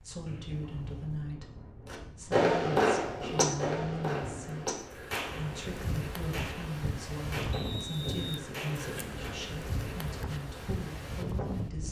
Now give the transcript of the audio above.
Solitude into the night. Silence shimmering myself and trickling through the candles while some tears of music shaped continent full of